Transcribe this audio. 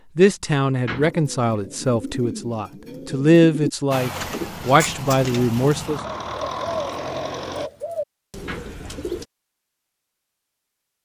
This town had reconciled itself to its lot, to live its life, watched by the remorseless